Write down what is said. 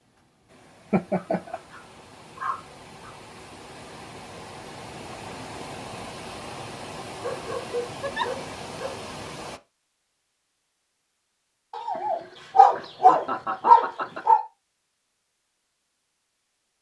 (no speech)